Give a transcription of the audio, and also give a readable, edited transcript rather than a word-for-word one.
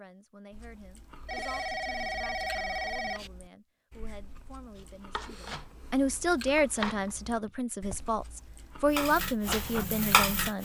friends, when they heard him, resolved to turn his wrath upon an old nobleman who had formerly been his tutor, and who still dared sometimes to tell the prince of his faults, for he loved him as if he had been his own son.